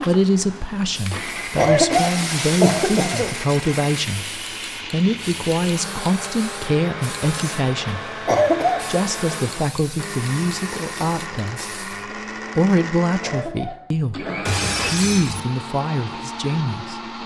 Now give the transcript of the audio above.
but it is a passion that responds very quickly to cultivation, and it requires constant care and education, just as the faculty for music or art does, or it will atrophy, used in the fire of his genius.